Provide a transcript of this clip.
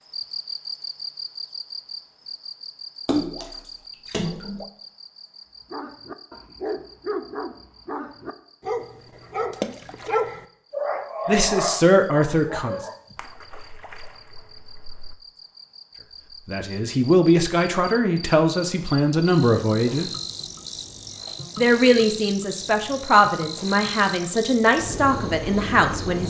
This is Sir Arthur Coniston. That is, he will be a skytrotter. He tells us he plans a number of voyages. There really seems a special providence in my having such a nice stock of it in the house when his